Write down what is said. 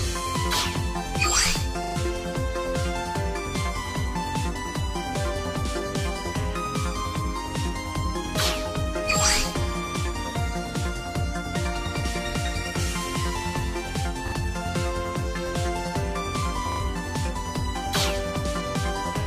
(no speech)